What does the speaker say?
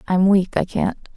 I'm weak. I can't.